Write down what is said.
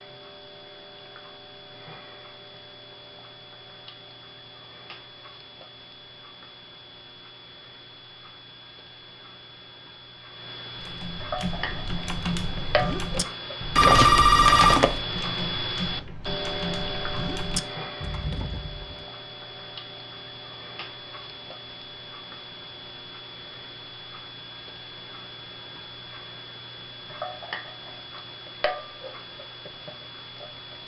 (no speech)